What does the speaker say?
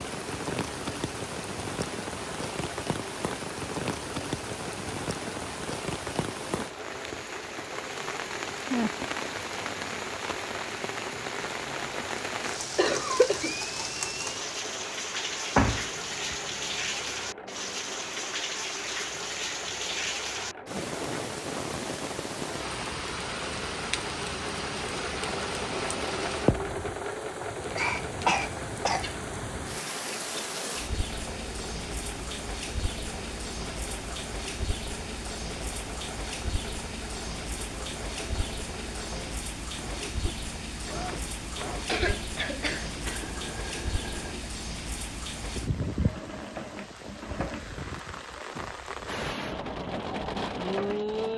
(no speech)